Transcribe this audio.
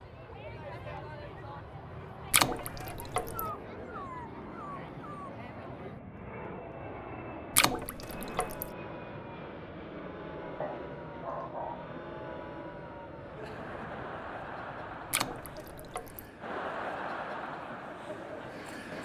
(no speech)